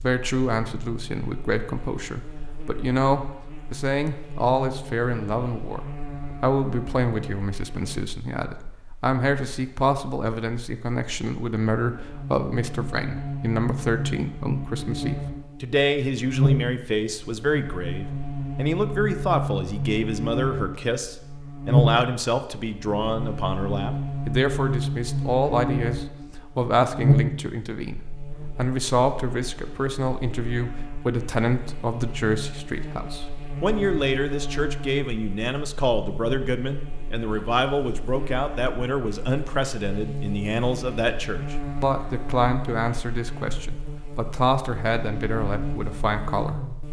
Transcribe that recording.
Very true, answered Lucian with great composure. But you know the saying, all is fair in love and war. I will be plain with you, Mrs. Bensusan, he added. I am here to seek possible evidence in connection with the murder of Mr. Vrain in number 13 on Christmas Eve. Today, his usually merry face was very grave, and he looked very thoughtful as he gave his mother her kiss and allowed himself to be drawn upon her lap. He therefore dismissed all ideas of asking Link to intervene, and resolved to risk a personal interview with the tenant of the Jersey Street house. 1 year later, this church gave a unanimous call to Brother Goodman, and the revival which broke out that winter was unprecedented in the annals of that church. Paula declined to answer this question, but tossed her head and bit her lip with a fine color.